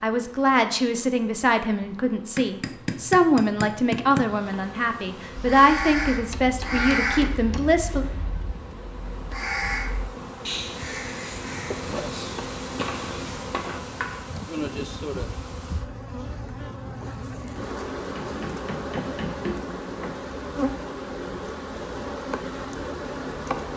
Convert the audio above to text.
I was glad she was sitting beside him and couldn't see. Some women like to make other women unhappy, but I think it is best for you to keep them blissful. I'm gonna just sort of.